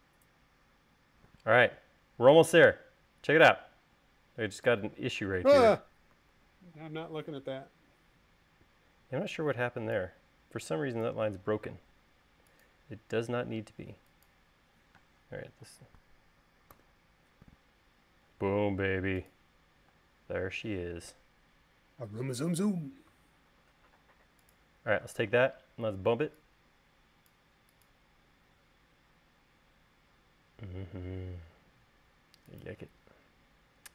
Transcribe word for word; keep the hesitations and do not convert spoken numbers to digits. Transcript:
All right, we're almost there. Check it out. I just got an issue right ah, here. I'm not looking at that. I'm not sure what happened there. For some reason, that line's broken. It does not need to be. All right, this. Boom, baby. There she is. A zoom, zoom, zoom. All right, let's take that and let's bump it. Mm-hmm. Yuck it.